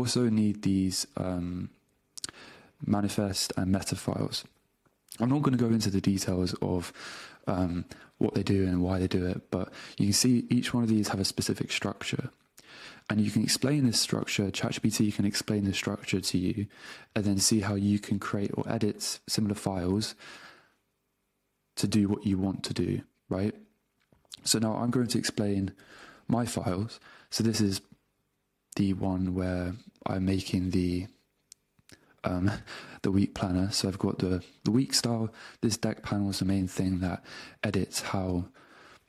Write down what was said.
Also need these manifest and meta files. I'm not going to go into the details of what they do and why they do it, but you can see each one of these have a specific structure. And you can explain this structure, ChatGPT can explain the structure to you, and then see how you can create or edit similar files to do what you want to do, right? So now I'm going to explain my files. So this is the one where I'm making the week planner. So I've got the week style. This deck panel is the main thing that edits how